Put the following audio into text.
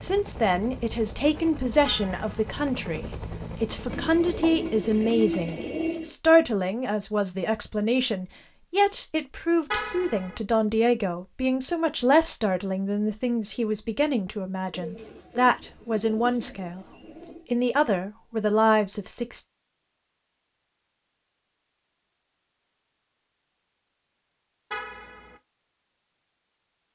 Since then it has taken possession of the country. Its fecundity is amazing. Startling as was the explanation, yet it proved soothing to Don Diego, being so much less startling than the things he was beginning to imagine. That was in one scale. In the other were the lives of 16